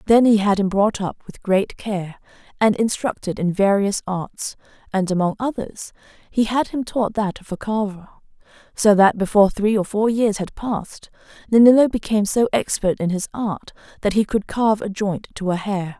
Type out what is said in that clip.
Then he had him brought up with great care, and instructed in various arts, and among others he had him taught that of a carver, so that before 3 or 4 years had passed, Nilnilo became so expert in his art that he could carve a joint to a hair.